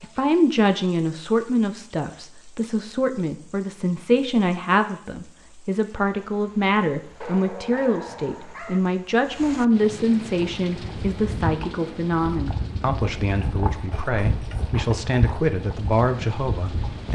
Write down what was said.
If I am judging an assortment of stuffs, this assortment, or the sensation I have of them, is a particle of matter, a material state, and my judgment on this sensation is the psychical phenomenon. To accomplish the end for which we pray, we shall stand acquitted at the bar of Jehovah